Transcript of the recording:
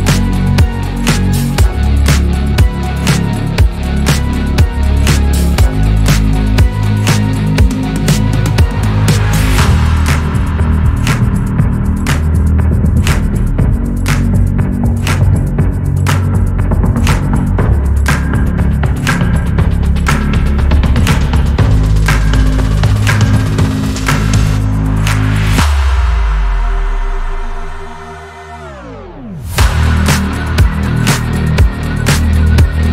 (no speech)